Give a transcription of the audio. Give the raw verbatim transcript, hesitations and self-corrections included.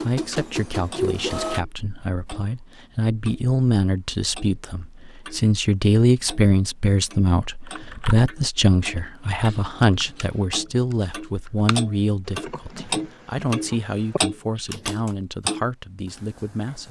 "I accept your calculations, Captain," I replied, "and I'd be ill-mannered to dispute them, since your daily experience bears them out. But at this juncture, I have a hunch that we're still left with one real difficulty. I don't see how you can force it down into the heart of these liquid masses."